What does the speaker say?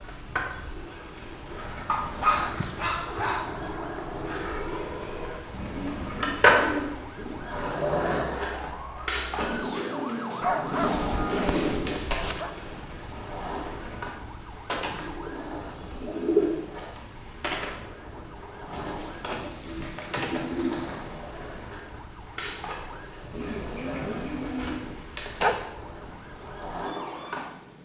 (no speech)